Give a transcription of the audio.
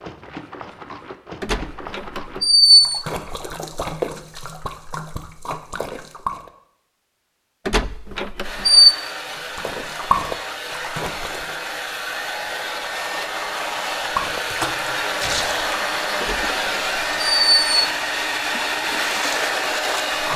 (no speech)